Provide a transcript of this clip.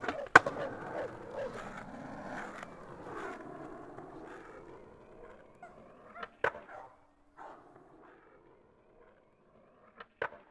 (no speech)